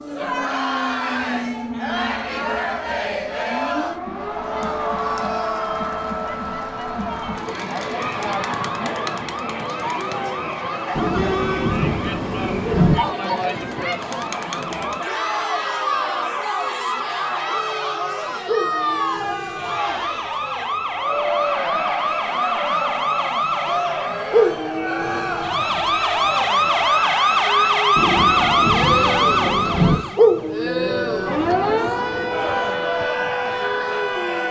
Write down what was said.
Happy birthday, Phil.